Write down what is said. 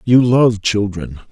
You love children.